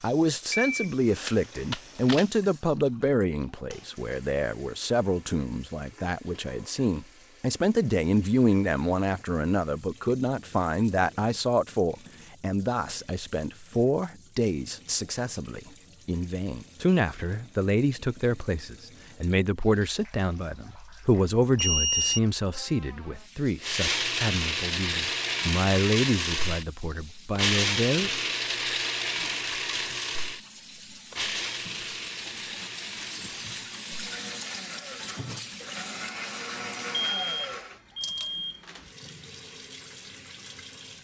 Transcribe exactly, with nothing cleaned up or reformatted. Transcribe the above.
I was sensibly afflicted, and went to the public burying place, where there were several tombs like that which I had seen. I spent the day in viewing them one after another, but could not find that I sought for, and thus I spent four days successively in vain. Soon after, the ladies took their places, and made the porter sit down by them, who was overjoyed to see himself seated with three such admirable beauties. "My ladies," replied the porter, "by your very